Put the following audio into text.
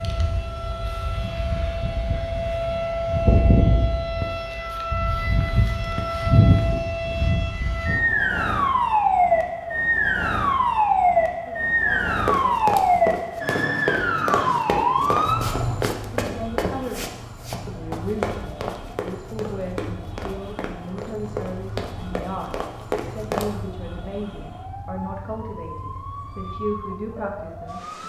Are not cultivated. The few who do practice them